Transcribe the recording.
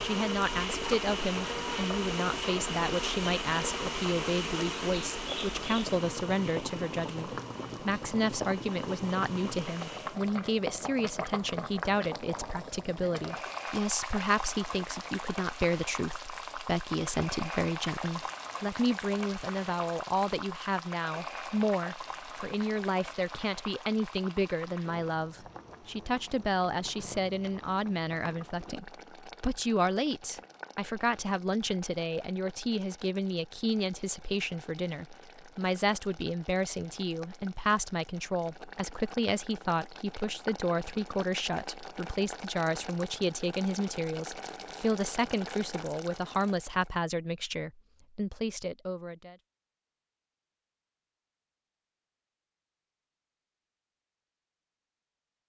She had not asked it of him, and he would not face that which she might ask if he obeyed the weak voice which counselled a surrender to her judgment. Maxineff's argument was not new to him. When he gave it serious attention he doubted its practicability. "Yes, perhaps he thinks you could not bear the truth," Becky assented very gently. "Let me bring with an avowal all that you have now, more, for in your life there can't be anything bigger than my love." She touched a bell as she said in an odd manner of inflecting, "But you are late! I forgot to have luncheon today, and your tea has given me a keen anticipation for dinner. My zest would be embarrassing to you, and past my control." As quickly as he thought, he pushed the door 3/4 shut, replaced the jars from which he had taken his materials, filled a second crucible with a harmless haphazard mixture, then placed it over a dead